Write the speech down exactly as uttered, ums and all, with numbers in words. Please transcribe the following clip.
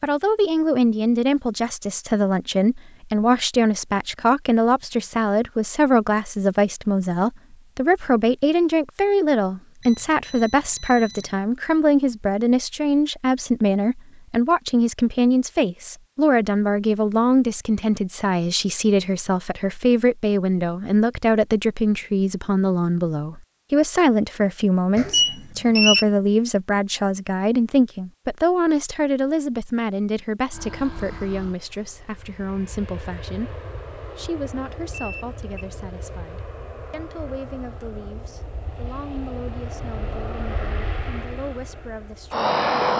But although the Anglo-Indian did ample justice to the luncheon, and washed down a spatchcock and a lobster salad with several glasses of iced Moselle, the reprobate ate and drank very little, and sat for the best part of the time crumbling his bread in a strange, absent manner, and watching his companion's face. Laura Dunbar gave a long, discontented sigh as she seated herself at her favourite bay window and looked out at the dripping trees upon the lawn below. He was silent for a few moments, turning over the leaves of Bradshaw's Guide and thinking. But though honest-hearted Elizabeth Madden did her best to comfort her young mistress after her own simple fashion, she was not herself altogether satisfied. The gentle waving of the leaves, the long melodious note of the lone bird, and the low whisper of the stream